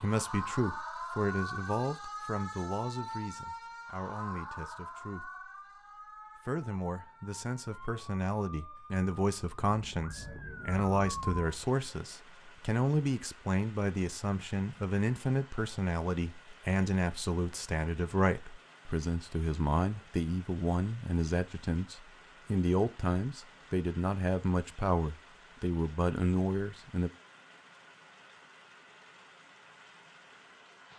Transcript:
It must be true, for it is evolved from the laws of reason, our only test of truth. Furthermore, the sense of personality and the voice of conscience, analyzed to their sources, can only be explained by the assumption of an infinite personality and an absolute standard of right. Presents to his mind the evil one and his adjutants. In the old times, they did not have much power. They were but unawares in the